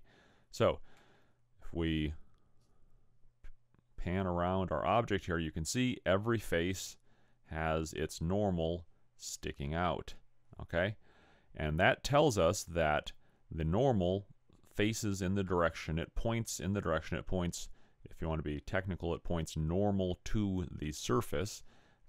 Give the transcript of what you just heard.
So if we pan around our object here, you can see every face has its normal sticking out. Okay? And that tells us that the normal faces in the direction it points, if you want to be technical, it points normal to the surface.